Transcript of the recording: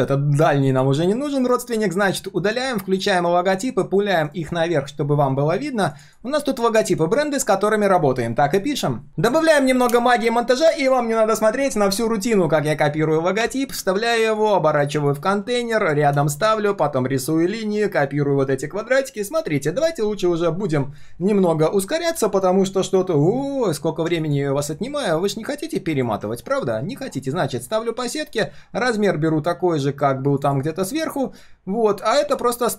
Этот дальний нам уже не нужен родственник, значит, удаляем, включаем логотипы, пуляем их наверх, чтобы вам было видно. У нас тут логотипы, бренды, с которыми работаем. Так и пишем. Добавляем немного магии монтажа, и вам не надо смотреть на всю рутину, как я копирую логотип, вставляю его, оборачиваю в контейнер, рядом ставлю, потом рисую линии, копирую вот эти квадратики. Смотрите, давайте лучше уже будем немного ускоряться, потому что что-то... Ой, сколько времени я у вас отнимаю, вы же не хотите перематывать, правда? Не хотите, значит, ставлю по сетке, размер беру такой же, как был там где-то сверху, вот, а это просто